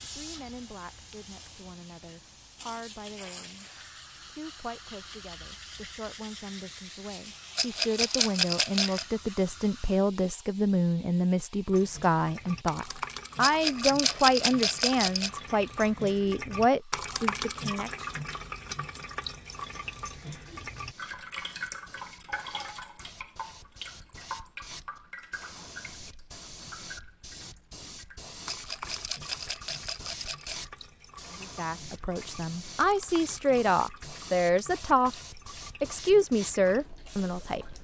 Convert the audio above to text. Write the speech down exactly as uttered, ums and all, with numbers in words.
Three men in black stood next to one another, hard by the railing. Two quite close together, the short one some distance away. He stood at the window and looked at the distant pale disk of the moon in the misty blue sky and thought. I don't quite understand, quite frankly, what is the connection? Fast approached them. I see straight off. There's a talk. Excuse me, sir. Criminal type.